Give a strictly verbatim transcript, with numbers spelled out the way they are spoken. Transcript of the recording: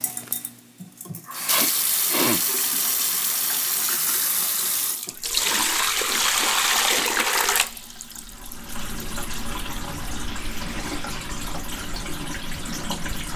(no speech)